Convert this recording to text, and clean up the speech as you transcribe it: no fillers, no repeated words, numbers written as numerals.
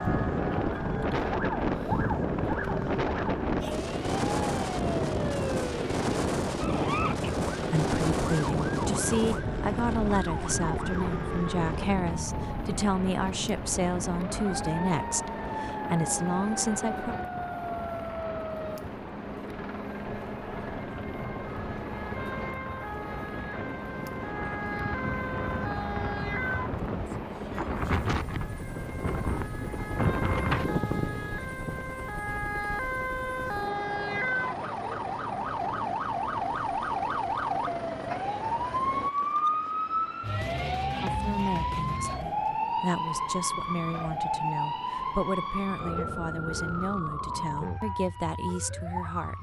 See, I got a letter this afternoon from Jack Harris to tell me our ship sails on Tuesday next, and it's long since I That was just what Mary wanted to know, but what apparently her father was in no mood to tell her give that ease to her heart.